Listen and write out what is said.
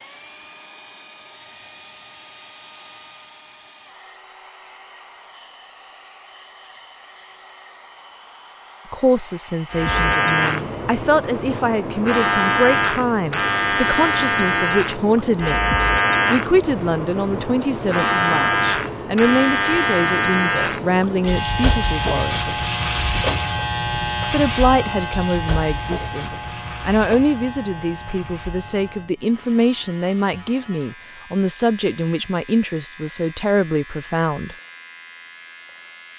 Coarsest sensations at me. I felt as if I had committed some great crime, the consciousness of which haunted me. We quitted London on the 27th of March, and remained a few days at Windsor, rambling in its beautiful forest. But a blight had come over my existence, and I only visited these people for the sake of the information they might give me on the subject in which my interest was so terribly profound.